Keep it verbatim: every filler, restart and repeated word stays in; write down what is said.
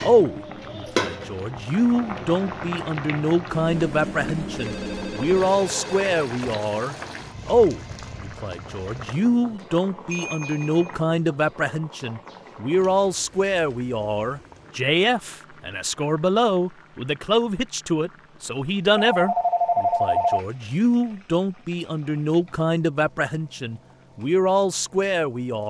Oh, George, you don't be under no kind of apprehension. We're all square, we are. Oh, replied George, you don't be under no kind of apprehension. We're all square, we are. J F, and a score below, with a clove hitch to it, so he done ever, replied George. You don't be under no kind of apprehension. We're all square, we are.